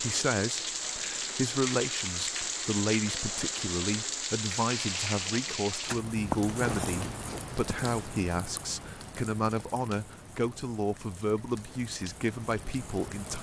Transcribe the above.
He says his relations, the ladies particularly, advise him to have recourse to a legal remedy. But how, he asks, can a man of honour go to law for verbal abuses given by people entirely